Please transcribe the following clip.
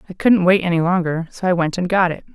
I couldn't wait any longer, so I went and got it.